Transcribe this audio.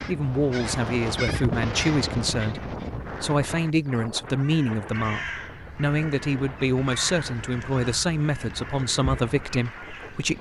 Even walls have ears where Fu Manchu is concerned, so I feigned ignorance of the meaning of the mark, knowing that he would be almost certain to employ the same methods upon some other victim, which it